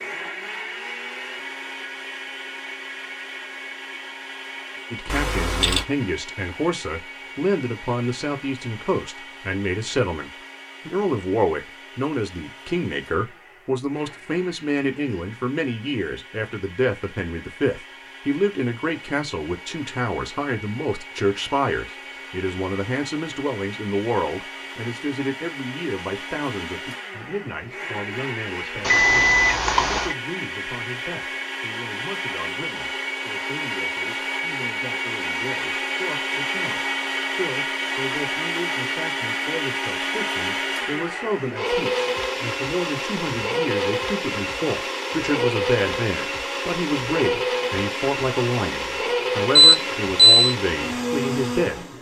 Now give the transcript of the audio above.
Captains named Hengist and Horsa landed upon the southeastern coast and made a settlement. The Earl of Warwick, known as the Kingmaker, was the most famous man in England for many years after the death of Henry V. He lived in a great castle with 2 towers higher than most church spires. It is one of the handsomest dwellings in the world, and is visited every year by thousands of people. At midnight, while the young man was fast asleep, a leopard breathed upon his back. He rode much on Britain. For trained vessels, even at that early day, crossed the channel. Still, though both English and Saxons always felt Christians, they were seldom at peace, and for more than 200 years they frequently fought. Richard was a bad man, but he was brave, and he fought like a lion. However, it was all in vain, fleeing his dead.